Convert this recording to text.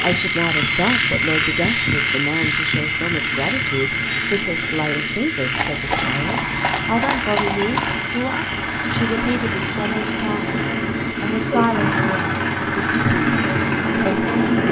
I should not have thought that Lord Le Desc was the man to show so much gratitude for so slight a favour," said the Squire. "I don't bother you, do I?" She repeated this sonorous title, and was silent a while, as disconcerted. At length